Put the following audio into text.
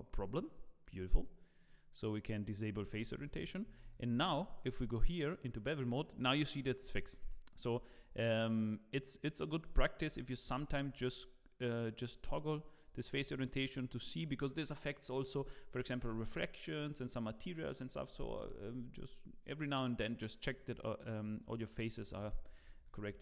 problem. Beautiful. So we can disable face orientation. And now if we go here into bevel mode, now you see that it's fixed. So it's a good practice if you sometimes just toggle this face orientation to see, because this affects also, for example, refractions and some materials and stuff. So just every now and then just check that all your faces are correct.